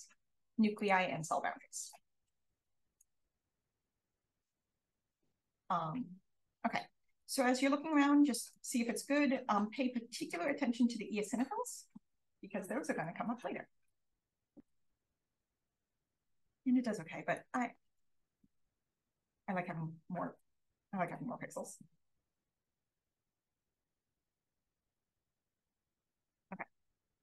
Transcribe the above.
nuclei and cell boundaries. Okay, so as you're looking around, just see if it's good. Pay particular attention to the eosinophils, because those are going to come up later. And it does okay, but I like having more. I like having more pixels. Okay.